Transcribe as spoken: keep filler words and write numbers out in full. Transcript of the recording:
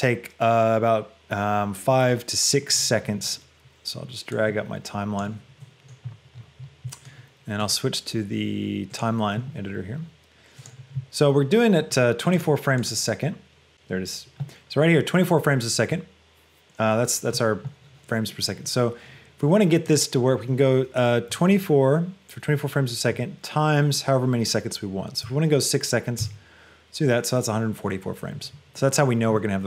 take uh, about um, five to six seconds. So I'll just drag up my timeline. And I'll switch to the timeline editor here. So we're doing it uh, twenty-four frames a second. There it is. So right here, twenty-four frames a second. Uh, that's that's our frames per second. So if we want to get this to work, we can go uh, twenty-four for twenty-four frames a second times however many seconds we want. So if we want to go six seconds, let's do that. So that's one hundred forty-four frames. So that's how we know we're going to have